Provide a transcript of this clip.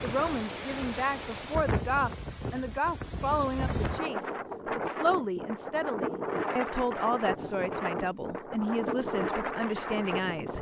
The Romans giving back before the Goths, and the Goths following up the chase, but slowly and steadily. I have told all that story to my double, and he has listened with understanding eyes.